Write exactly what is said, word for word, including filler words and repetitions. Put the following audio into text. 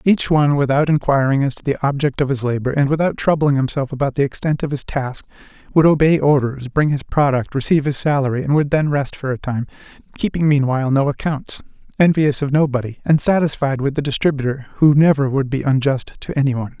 each one without inquiring as to the object of his labor, and without troubling himself about the extent of his task, would obey orders, bring his product, receive his salary, and would then rest for a time, keeping meanwhile no accounts, envious of nobody, and satisfied with the distributor, who never would be unjust to anyone.